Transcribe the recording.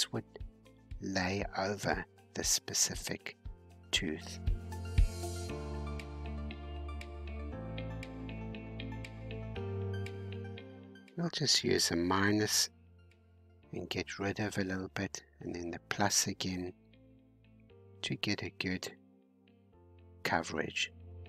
parts would lay over the specific tooth. We'll just use a minus and get rid of a little bit, and then the plus again to get a good coverage.